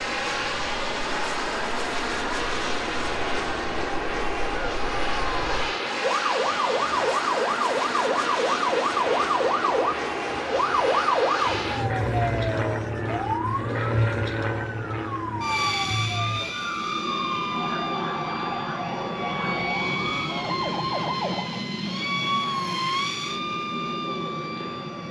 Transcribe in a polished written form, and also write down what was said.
(no speech)